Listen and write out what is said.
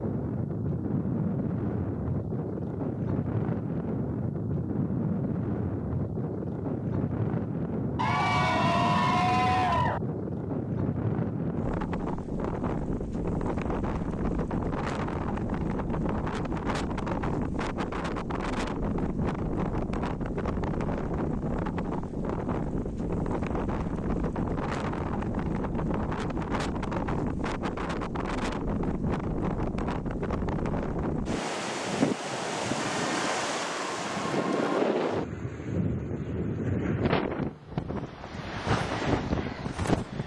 (no speech)